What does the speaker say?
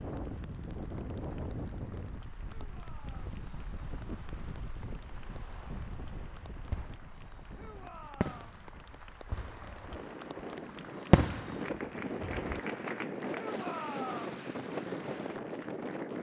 (no speech)